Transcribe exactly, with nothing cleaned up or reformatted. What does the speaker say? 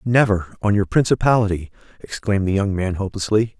"Never, on your principality," exclaimed the young man hopelessly.